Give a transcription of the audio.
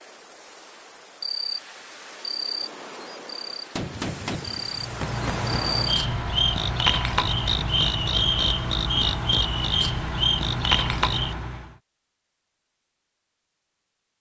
(no speech)